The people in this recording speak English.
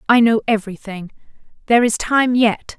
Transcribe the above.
I know everything. There is time yet.